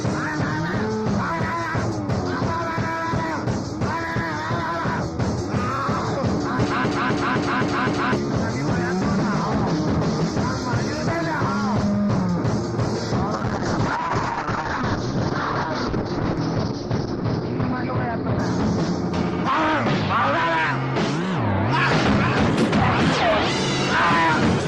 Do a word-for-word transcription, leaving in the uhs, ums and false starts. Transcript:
(no speech)